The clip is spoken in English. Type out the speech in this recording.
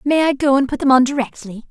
May I go and put them on directly?